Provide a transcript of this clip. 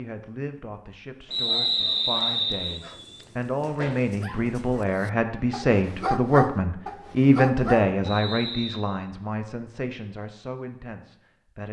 He had lived off the ship's stores for 5 days, and all remaining breathable air had to be saved for the workmen. Even today, as I write these lines, my sensations are so intense